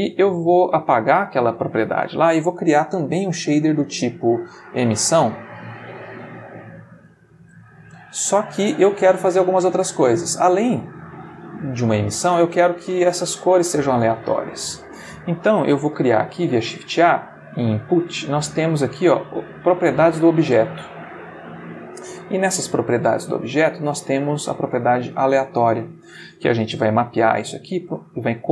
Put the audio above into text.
E eu vou apagar aquela propriedade lá e vou criar também um shader do tipo emissão. Só que eu quero fazer algumas outras coisas. Além de uma emissão, eu quero que essas cores sejam aleatórias. Então eu vou criar aqui via Shift A, em Input, nós temos aqui propriedades do objeto. E nessas propriedades do objeto nós temos a propriedade aleatória, que a gente vai mapear isso aqui e vai